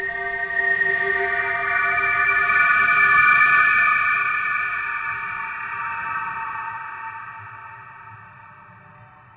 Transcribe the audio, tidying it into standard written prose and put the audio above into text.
(no speech)